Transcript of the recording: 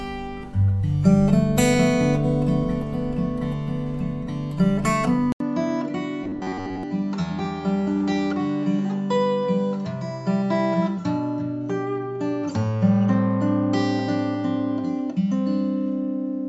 (no speech)